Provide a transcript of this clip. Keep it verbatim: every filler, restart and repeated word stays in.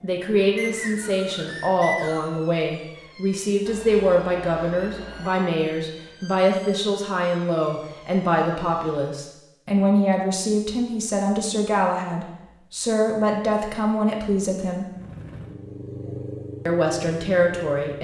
They created a sensation all along the way, received as they were by governors, by mayors, by officials high and low, and by the populace. And when he had received him, he said unto Sir Galahad, Sir, let death come when it pleaseth him. Their western territory,